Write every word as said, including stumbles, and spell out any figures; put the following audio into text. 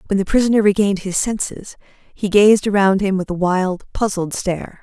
When the prisoner regained his senses, he gazed around him with a wild, puzzled stare.